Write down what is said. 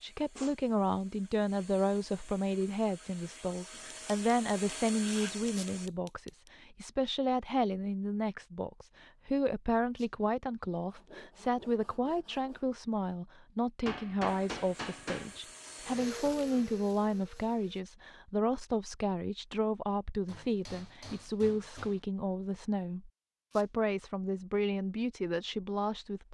She kept looking around, in turn at the rows of pomaded heads in the stalls, and then at the semi-nude women in the boxes, especially at Helen in the next box, who, apparently quite unclothed, sat with a quiet, tranquil smile, not taking her eyes off the stage. Having fallen into the line of carriages, the Rostovs' carriage drove up to the theatre, its wheels squeaking over the snow. By praise from this brilliant beauty that she blushed with